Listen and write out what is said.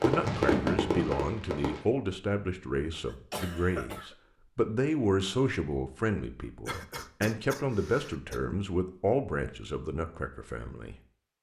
The Nutcrackers belonged to the old established race of the Greys, but they were sociable, friendly people and kept on the best of terms with all branches of the Nutcracker family.